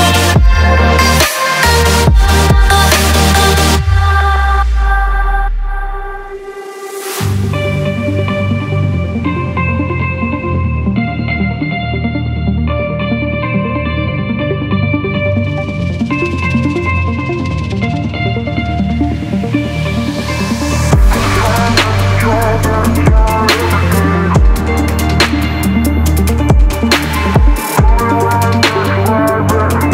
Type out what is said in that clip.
(no speech)